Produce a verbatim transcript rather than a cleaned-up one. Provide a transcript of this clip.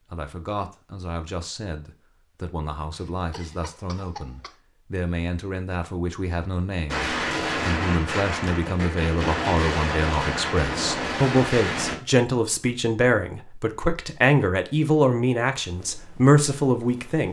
And I forgot, as I have just said, that when the house of life is thus thrown open, there may enter in that for which we have no name, and human flesh may become the veil of a horror one dare not express. Noble face, gentle of speech and bearing, but quick to anger at evil or mean actions, merciful of weak things.